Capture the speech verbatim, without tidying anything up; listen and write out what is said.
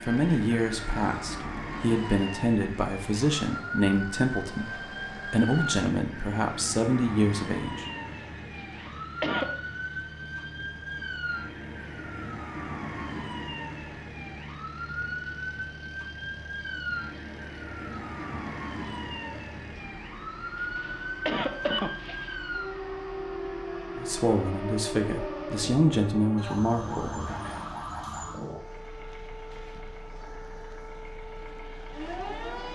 For many years past, he had been attended by a physician named Templeton, an old gentleman, perhaps seventy years of age. Swollen and disfigured, this young gentleman was remarkable.